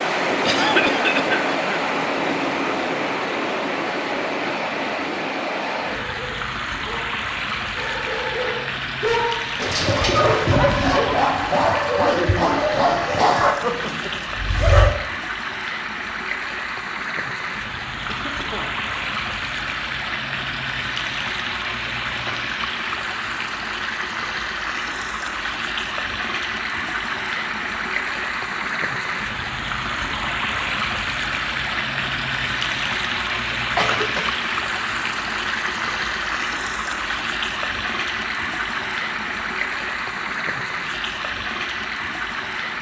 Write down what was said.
(no speech)